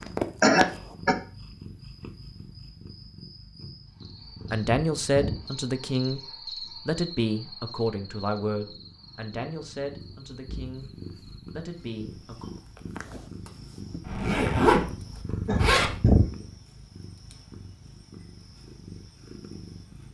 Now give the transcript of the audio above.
And Daniel said unto the king, Let it be according to thy word. And Daniel said unto the king, Let it be according.